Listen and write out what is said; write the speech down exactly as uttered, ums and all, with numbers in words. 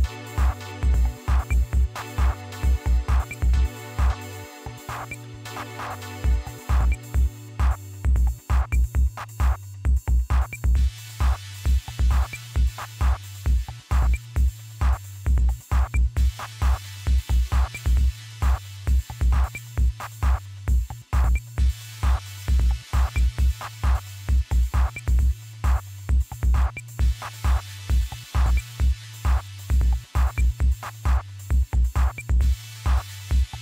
(no speech)